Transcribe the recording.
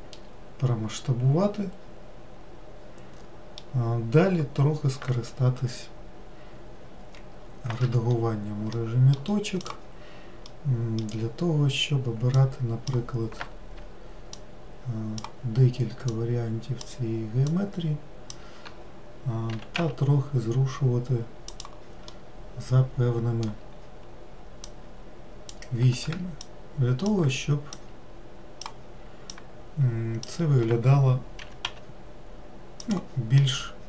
перемасштабувати. Далі трохи скористатись редагуванням у режимі точок, для того, щоб обирати, наприклад, декілька варіантів цієї геометрії та трохи зрушувати за певними вісями, для того, щоб це виглядало більш